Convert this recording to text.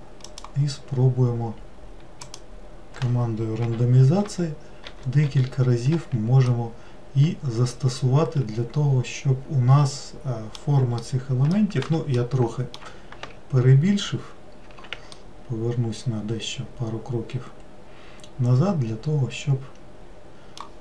І спробуємо командою рандомізації декілька разів можемо і застосувати для того, щоб у нас форма цих елементів, ну я трохи перебільшив, повернусь на дещо пару кроків назад, для того, щоб